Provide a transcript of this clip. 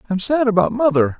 I'm sad about Mother.